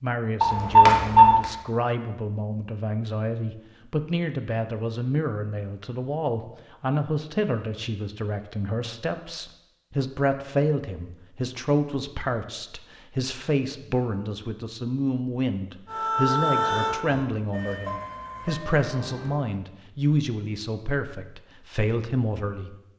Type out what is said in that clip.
Marius endured an indescribable moment of anxiety, but near the bed there was a mirror nailed to the wall, and it was thither that she was directing her steps. His breath failed him, his throat was parched, his face burned as with the simoom wind, his legs were trembling under him. His presence of mind, usually so perfect, failed him utterly.